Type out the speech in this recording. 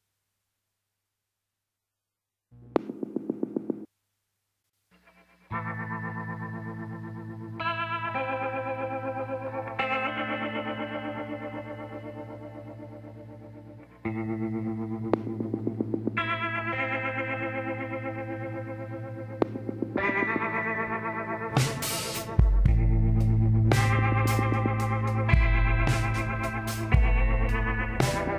(no speech)